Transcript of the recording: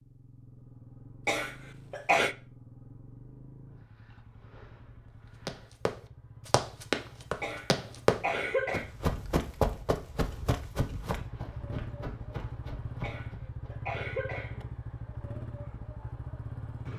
(no speech)